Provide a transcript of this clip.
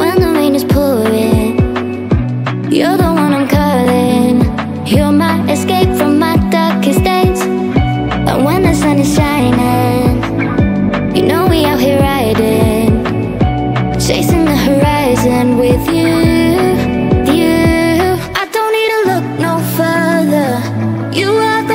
when the rain is pouring. You're the one I'm calling. You're my escape from my darkest days. And when the sun is shining, you know we out here riding, chasing the horizon with you. I don't need to look no further. You are